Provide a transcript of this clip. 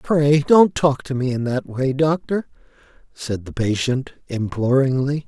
"Pray don't talk to me in that way, doctor," said the patient imploringly.